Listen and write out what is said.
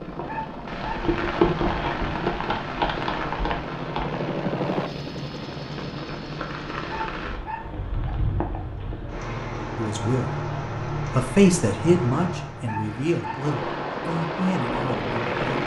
It was real. A face that hid much and revealed little.